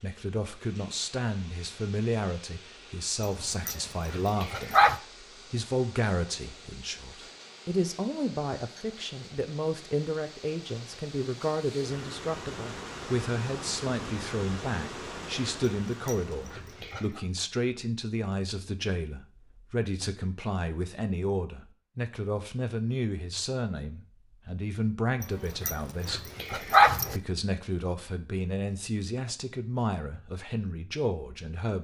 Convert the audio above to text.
Nekhludoff could not stand his familiarity, his self-satisfied laughter, his vulgarity, in short. It is only by a fiction that most indirect agents can be regarded as indestructible. With her head slightly thrown back, she stood in the corridor, looking straight into the eyes of the jailer, ready to comply with any order. Nekhludoff never knew his surname, and even bragged a bit about this, because Nekhludoff had been an enthusiastic admirer of Henry George and Herbert